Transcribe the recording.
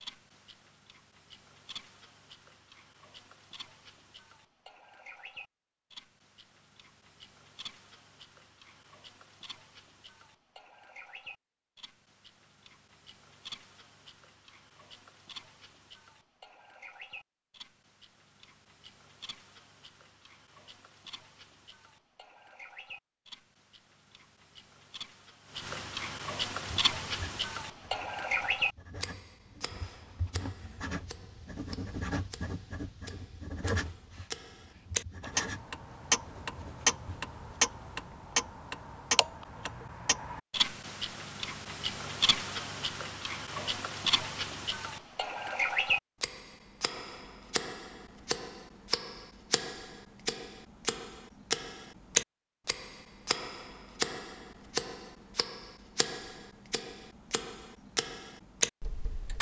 (no speech)